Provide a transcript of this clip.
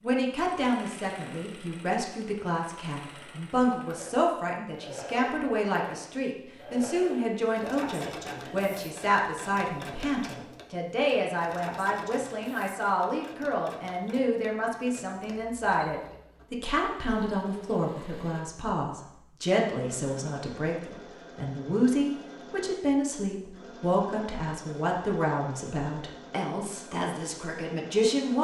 When he cut down the second leaf, he rescued the glass cat, and Bungle was so frightened that she scampered away like a streak, and soon had joined Ojo, when she sat beside him panting. Today, as I went by whistling, I saw a leaf curled and knew there must be something inside it. The cat pounded on the floor with her glass paws, gently so as not to break them, and the Woozy, which had been asleep, woke up to ask what the row was about. Else, does this crooked magician